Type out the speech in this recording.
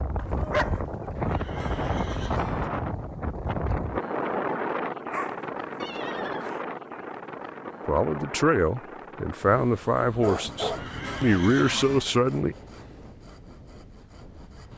Followed the trail and found the 5 horses. Me rear so suddenly.